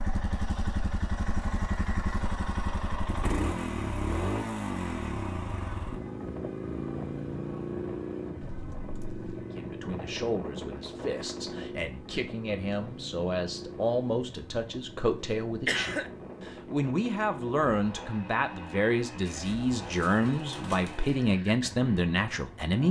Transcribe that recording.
Between the shoulders with his fists and kicking at him so as almost to touch his coattail with his chin. When we have learned to combat the various disease germs by pitting against them their natural enemy,